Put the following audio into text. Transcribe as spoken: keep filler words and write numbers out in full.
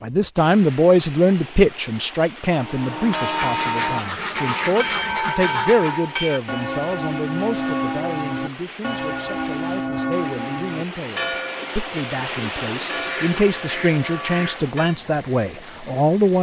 By this time, the boys had learned to pitch and strike camp in the briefest possible time. In short, to take very good care of themselves under most of the varying conditions which such a life as they were leading entailed. Quickly back in place, in case the stranger chanced to glance that way, all the while